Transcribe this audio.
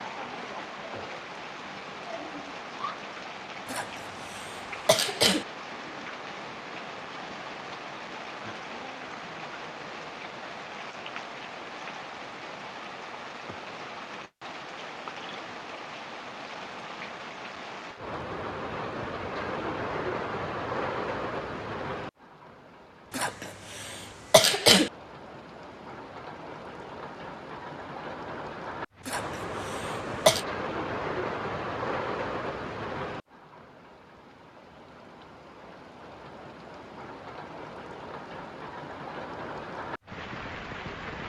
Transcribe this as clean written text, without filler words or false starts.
(no speech)